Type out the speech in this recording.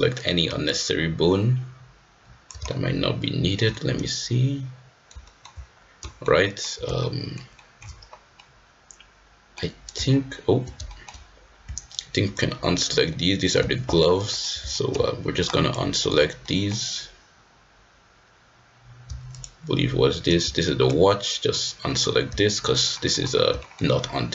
select any unnecessary bone that might not be needed. Let me see. Right, I think we can unselect these. These are the gloves, so we're just gonna unselect these. I believe was this is the watch. Just unselect this because this is not on